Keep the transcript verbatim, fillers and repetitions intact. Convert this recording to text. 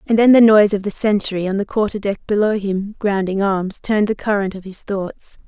And then the noise of the sentry on the quarter-deck below him, grounding arms, turned the current of his thoughts.